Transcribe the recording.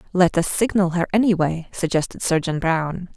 "Let us signal her anyway," suggested Sergeant Brown.